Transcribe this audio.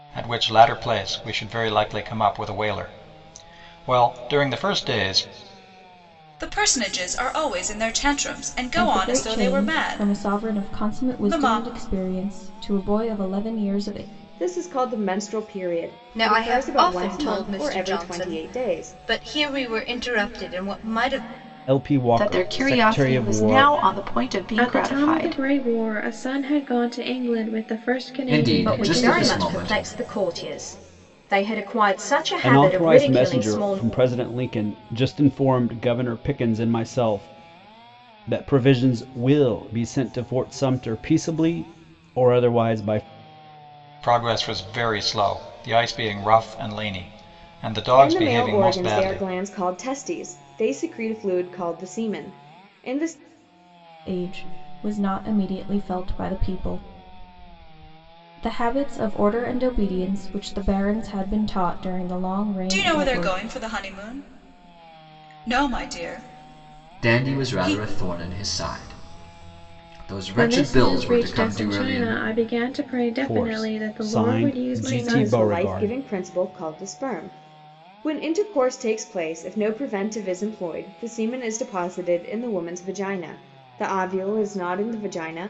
at which latter place we should very likely come up with a whaler. Well, during the first days the personages are always in their tantrums, and go on as though they were mad. From a sovereign of consummate wisdom and experience to a boy of 11 years of age. This is called the menstrual period. Now I have often told Mr. Johnson, 28 days. But here we were interrupted in what might have L.P. Walker, that their curiosity was now on the point of being gratified. At the time of the Great War, a son had gone to England with the 1st Canadian. Indeed, but which very much perplexed the courtiers. They had acquired such a habit of ridiculing messenger from President Lincoln just informed Governor Pickens and myself that provisions will be sent to Fort Sumter peaceably or otherwise by. Progress was very slow, the ice being rough and laney, and the dogs behaving most badly. There are glands called testes. They secrete a fluid called the semen. In this age was not immediately felt by the people. The habits of order and obedience which the barons had been taught during the long reign. Do you know where they're going for the honeymoon? No, my dear. Dandy was rather a thorn in his side. Those wretched bills were to come due early in I began to pray definitely that the Lord would use my son as a life-giving principle called the sperm. When intercourse takes place, if no preventive is employed, the semen is deposited in the woman's vagina. The ovule is not in the vagina,